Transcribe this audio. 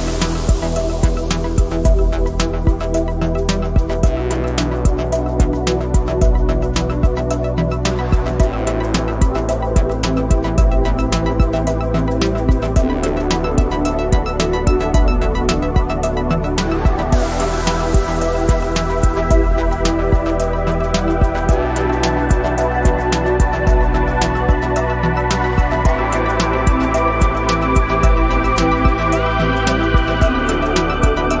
(no speech)